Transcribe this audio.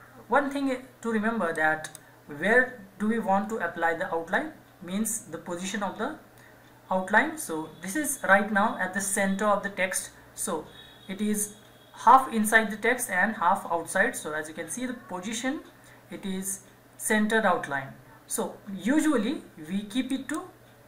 One thing to remember, that where do we want to apply the outline, means the position of the outline. So this is right now at the center of the text, so it is half inside the text and half outside. So as you can see, the position, it is centered outline. So usually we keep it to